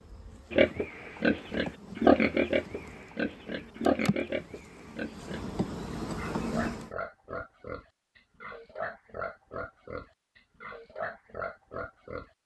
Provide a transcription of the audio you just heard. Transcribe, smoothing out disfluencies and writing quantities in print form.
(no speech)